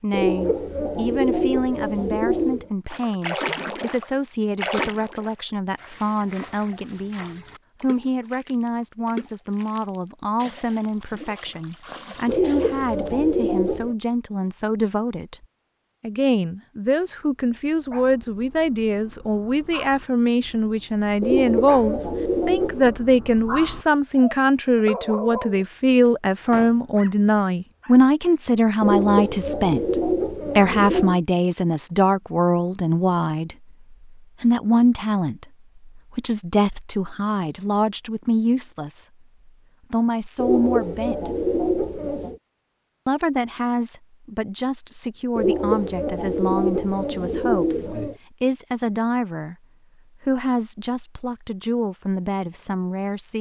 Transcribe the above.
Nay, even a feeling of embarrassment and pain is associated with the recollection of that fond and elegant being, whom he had recognized once as the model of all feminine perfection, and who had been to him so gentle and so devoted. Again, those who confuse words with ideas, or with the affirmation which an idea involves, think that they can wish something contrary to what they feel, affirm, or deny. When I consider how my light is spent, ere half my days in this dark world and wide, and that one talent, which is death to hide, lodged with me useless, though my soul more bent, lover that has but just secured the object of his long and tumultuous hopes, is as a diver who has just plucked a jewel from the bed of some rare sea.